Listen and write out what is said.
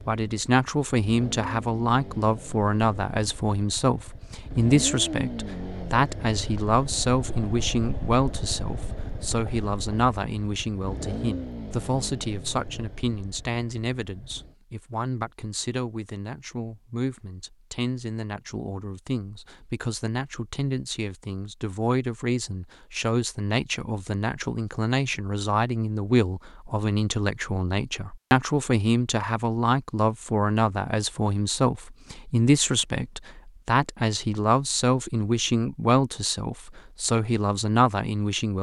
but it is natural for him to have a like love for another as for himself, in this respect, that as he loves self in wishing well to self, so he loves another in wishing well to him. The falsity of such an opinion stands in evidence, if one but consider with the natural movement tends in the natural order of things, because the natural tendency of things, devoid of reason, shows the nature of the natural inclination residing in the will of an intellectual nature. Natural for him to have a like love for another as for himself, in this respect, that as he loves self in wishing well to self, so he loves another in wishing well